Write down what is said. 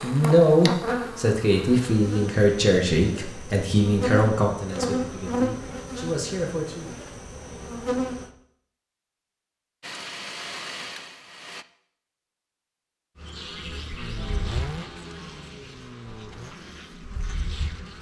No, said Katie, feeling her chair shake and heaving her own countenance with difficulty. She was here for 2.